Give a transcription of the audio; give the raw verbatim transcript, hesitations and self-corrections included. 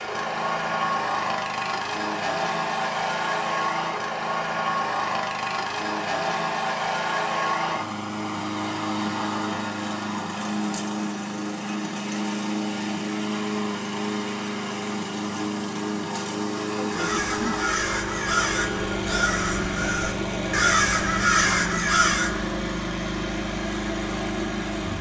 (no speech)